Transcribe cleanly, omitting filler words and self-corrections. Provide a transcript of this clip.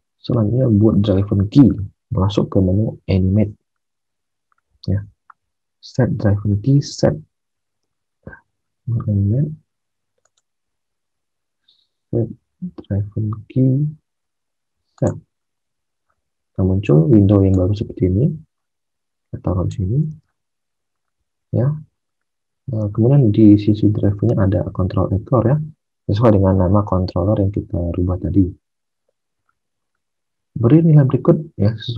Selanjutnya buat driven key, masuk ke menu animate ya, set driven key, set animate, set driven key, set. Nah, muncul window yang baru seperti ini, kita taruh di sini ya. Kemudian di sisi drive-nya ada control ekor ya, sesuai dengan nama controller yang kita rubah tadi. Beri nilai berikut ya,